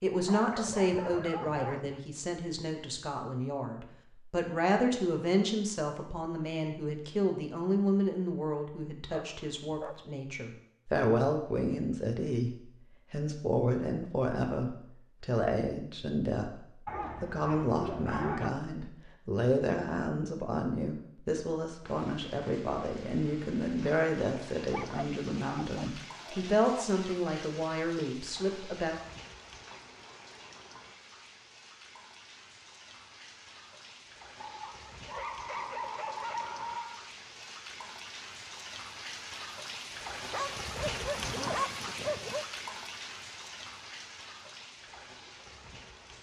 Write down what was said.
It was not to save Odette Rider that he sent his note to Scotland Yard, but rather to avenge himself upon the man who had killed the only woman in the world who had touched his warped nature. "Farewell, Queen," said he, "henceforward and forever, till age and death, the common lot of mankind, lay their hands upon you. This will astonish everybody, and you can then bury their city under the mountain." He felt something like a wire loop slip about